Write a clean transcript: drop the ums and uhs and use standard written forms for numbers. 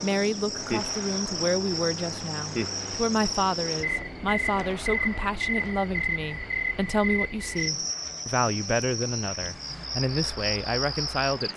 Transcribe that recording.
Mary, look across the room to where we were just now. To where my father is. My father, so compassionate and loving to me. And tell me what you see. Value better than another. And in this way, I reconciled it